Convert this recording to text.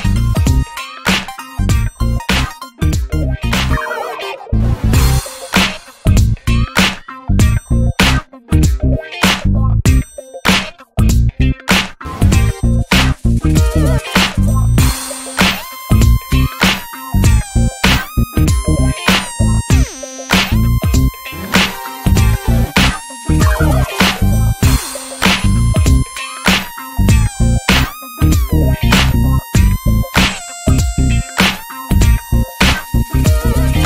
(no speech)